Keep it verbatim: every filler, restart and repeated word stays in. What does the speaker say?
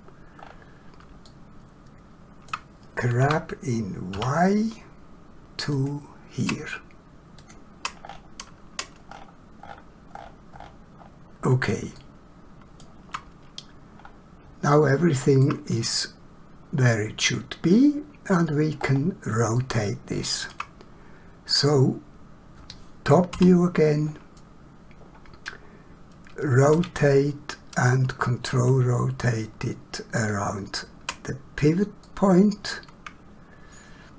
grab in Y to here. Okay. Now everything is where it should be, and we can rotate this. So top view again, rotate and control rotate it around the pivot point.